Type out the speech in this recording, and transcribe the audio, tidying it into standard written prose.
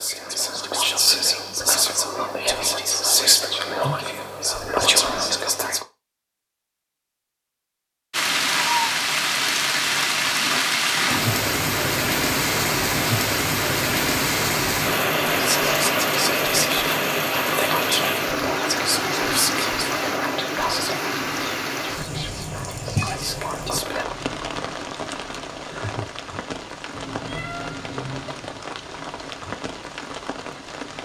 (no speech)